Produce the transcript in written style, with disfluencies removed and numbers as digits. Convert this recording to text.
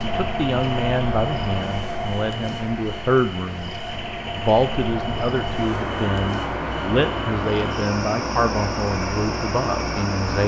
took the young man by the hand and led him into a third room, vaulted as the other two had been, lit as they had been by carbuncle and roof above, being